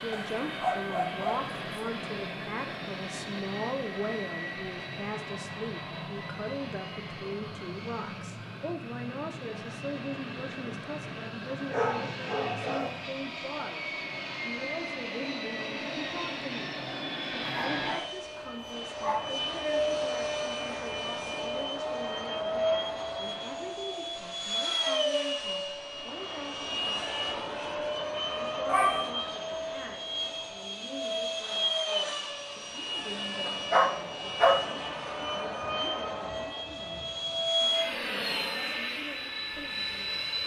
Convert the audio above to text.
He jumped from a rock onto the back of a small whale who was fast asleep and cuddled up between two rocks. Oh, the rhinoceros is so busy brushing his tusks that he doesn't even look like some strange fly. He was so busy that he didn't talk to me. He pulled back his compass and figured out the direction of the rock over this way and over. And everything became much harder and harder. Went back to the rock.